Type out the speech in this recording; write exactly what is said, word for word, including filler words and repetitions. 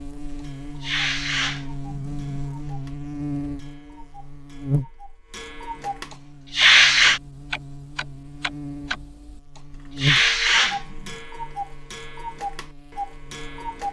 (no speech)